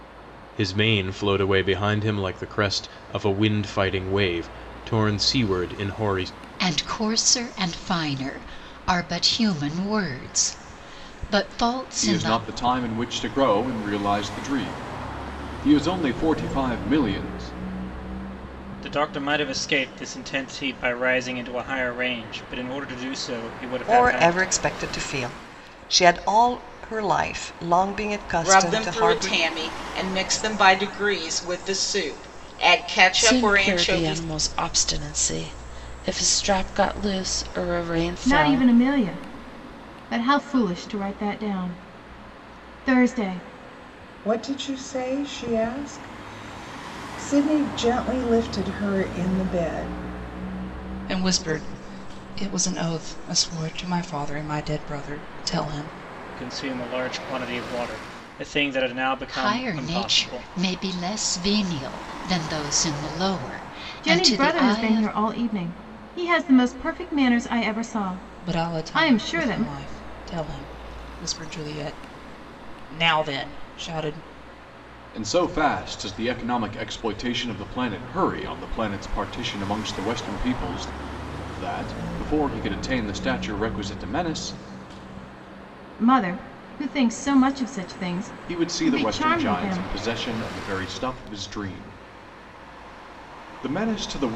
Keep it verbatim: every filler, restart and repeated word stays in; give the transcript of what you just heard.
His mane flowed away behind him like the crest of a wind-fighting wave, torn seaward in hoary... And coarser and finer are but human words, but faults in the... He is not the time in which to grow and realize the dream. He is only forty-five millions. The doctor might have escaped this intense heat by rising into a higher range, but in order to do so, he would have had... Or ever expected to feel. She had all her life long been accustomed to... Rub them through a tammy and mix them by degrees with the soup. Add ketchup Soon or anchovies... Soon the animal's obstinacy. If a strap got loose or a rain fell... Not even Amelia. But how foolish to write that down. Thursday. What did you say? She asked. Sidney gently lifted her in the bed. And whispered, "It was an oath I swore to my father and my dead brother. Tell him." Consume a large quantity of water, a thing that had now become Higher impossible. Nature may be less venial than those in the lower. Jenny's brother has been here all evening. He has the most perfect manners I ever saw. But I'll attend. I am sure that... Wife. Tell him, whispered Juliet. Now then, shouted. And so fast does the economic exploitation of the planet hurry on the planet's partition amongst the Western peoples, that, before he could attain the stature requisite to menace... Mother, who thinks so much of such things... He would see the Western giants in possession of the very stuff of his dream. The menace to the